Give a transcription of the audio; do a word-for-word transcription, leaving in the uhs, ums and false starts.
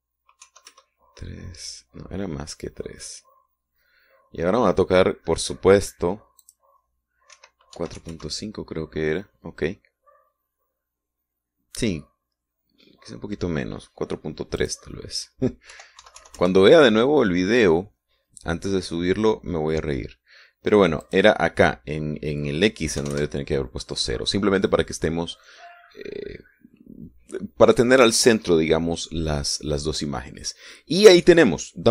tres. No, era más que tres. Y ahora vamos a tocar, por supuesto, cuatro punto cinco creo que era. Ok. Sí. Quizá un poquito menos. cuatro punto tres tal vez. Cuando vea de nuevo el video, antes de subirlo, me voy a reír. Pero bueno, era acá, en, en el X, en donde tenía que haber puesto cero. Simplemente para que estemos... Eh, para tener al centro, digamos, las, las dos imágenes. Y ahí tenemos.